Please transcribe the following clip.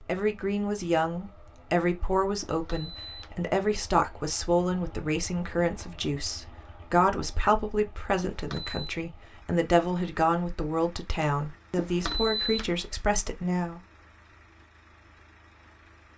Every green was young, every pore was open, and every stalk was swollen with the racing currents of juice. God was palpably present in the country, and the devil had gone with the world to town. Of these poor creatures expressed it now.